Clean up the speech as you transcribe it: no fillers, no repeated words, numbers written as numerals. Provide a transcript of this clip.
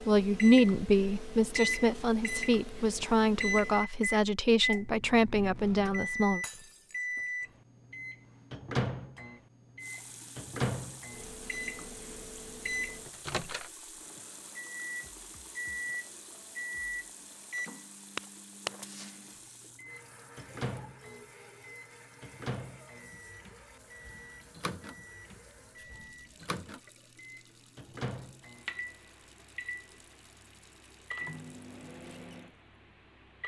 Well, you needn't be. Mr. Smith on his feet was trying to work off his agitation by tramping up and down the small room.